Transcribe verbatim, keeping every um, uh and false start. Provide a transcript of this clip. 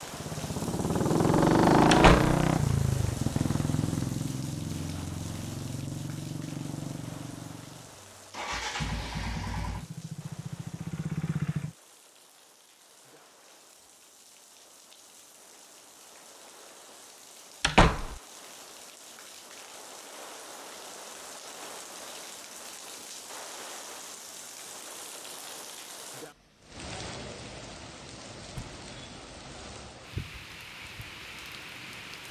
(no speech)